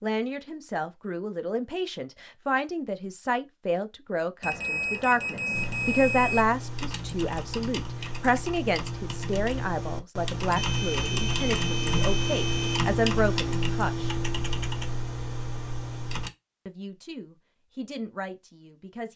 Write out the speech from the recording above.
Lanyard himself grew a little impatient, finding that his sight failed to grow accustomed to the darkness, because that last was too absolute, pressing against his staring eyeballs like a black fluid impenetrably opaque, as unbroken as hush. Of you, too, he didn't write to you because